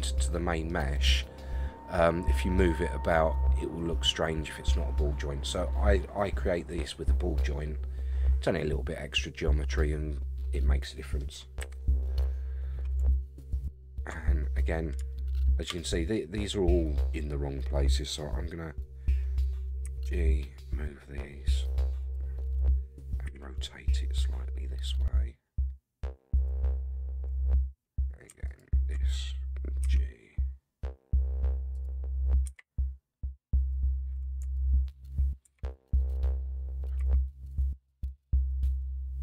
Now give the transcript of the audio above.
to the main mesh, if you move it about, it will look strange if it's not a ball joint. So I create this with a ball joint. It's only a little bit extra geometry and it makes a difference. And again, as you can see, these are all in the wrong places, so I'm gonna move these and rotate it slightly this way. Again, this G.